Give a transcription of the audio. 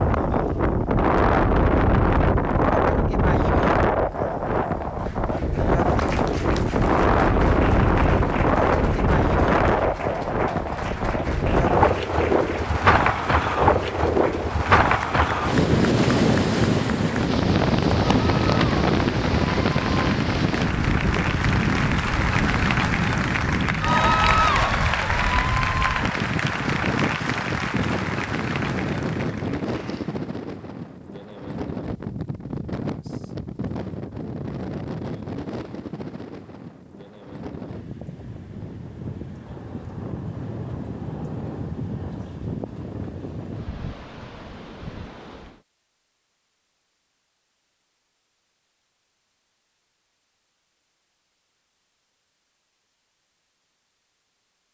Imagination. You have to imagine. You